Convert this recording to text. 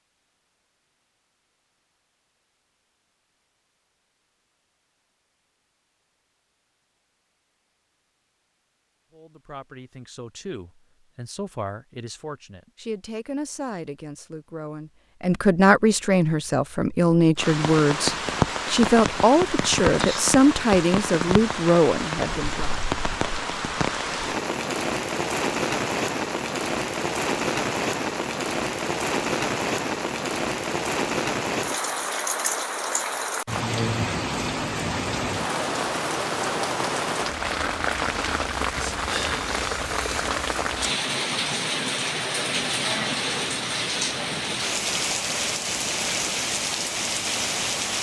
The property thinks so too, and so far it is fortunate. She had taken a side against Luke Rowan and could not restrain herself from ill-natured words. She felt all but sure that some tidings of Luke Rowan had been brought.